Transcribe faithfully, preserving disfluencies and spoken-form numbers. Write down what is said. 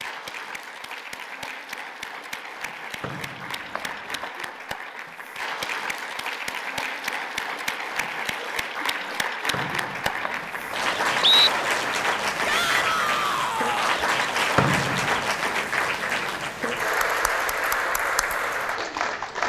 (no speech)